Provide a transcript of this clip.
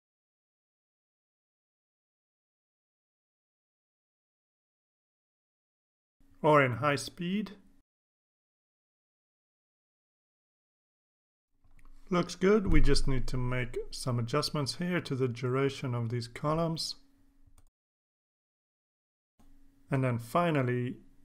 or in high speed. Looks good. We just need to make some adjustments here to the duration of these columns. And then finally,